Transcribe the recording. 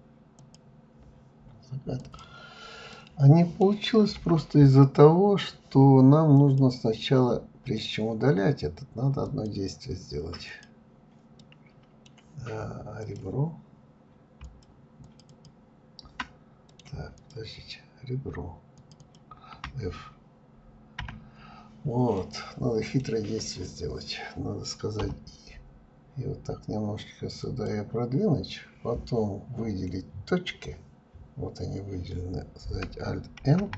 А не получилось просто из-за того, что нам нужно сначала, прежде чем удалять этот, надо одно действие сделать. Ребро. Так, подождите, ребро. F. Вот, надо хитрое действие сделать. Надо сказать И вот так немножечко сюда я продвинуть. Потом выделить точки. Вот они выделены. Сказать Alt-N.